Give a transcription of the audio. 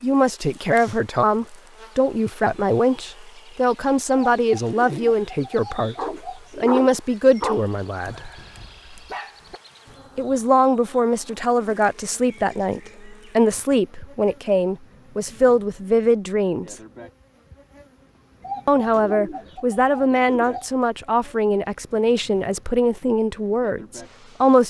You must take care of her, Tom. Don't you fret, my wench. There'll come somebody as'll love you and take your part. And you must be good to her, my lad. It was long before Mr. Tulliver got to sleep that night, and the sleep, when it came, was filled with vivid dreams. However, was that of a man not so much offering an explanation as putting a thing into words, almost